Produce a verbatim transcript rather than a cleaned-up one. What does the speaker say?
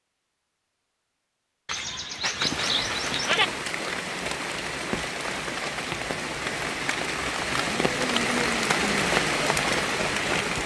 (no speech)